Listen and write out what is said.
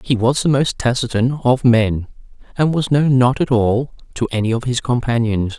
He was the most taciturn of men, and was known not at all to any of his companions.